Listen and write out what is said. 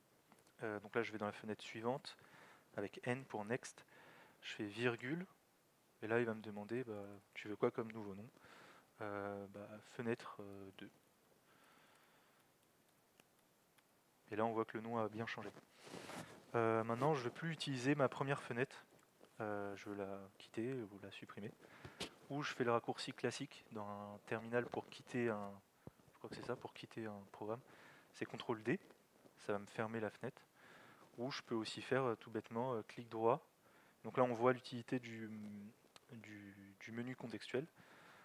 Donc là je vais dans la fenêtre suivante avec N pour Next, je fais virgule, et là il va me demander tu veux quoi comme nouveau nom, fenêtre 2. Et là on voit que le nom a bien changé. Maintenant je ne vais plus utiliser ma première fenêtre, je vais la quitter ou la supprimer, ou je fais le raccourci classique dans un terminal pour quitter je crois que c'est ça, pour quitter un programme, c'est CTRL D, ça va me fermer la fenêtre, ou je peux aussi faire tout bêtement clic droit. Donc là on voit l'utilité du menu contextuel.